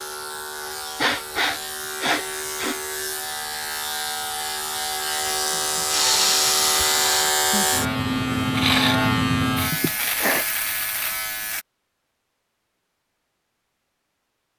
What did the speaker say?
(no speech)